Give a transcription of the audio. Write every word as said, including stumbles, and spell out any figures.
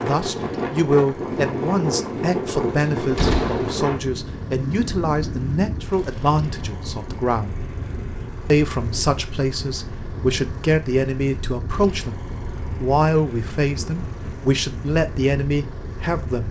Thus, you will at once act for the benefit of your soldiers and utilize the natural advantages of the ground. Away from such places, we should get the enemy to approach them. While we face them, we should let the enemy have them